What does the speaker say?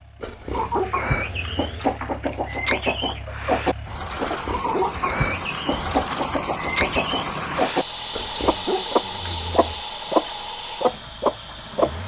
(no speech)